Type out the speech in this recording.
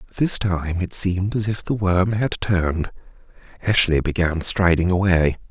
This time it seemed as if the worm had turned. Eshley began striding away.